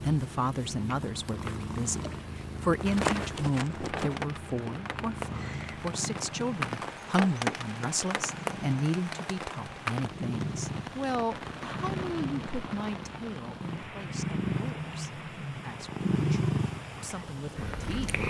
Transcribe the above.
and the fathers and mothers were very busy, for in each room there were 4 or 5 or 6 children, hungry and restless, and needing to be taught many things. "Well, how will you put my tail in place of yours?" asked George. "Something with my teeth,"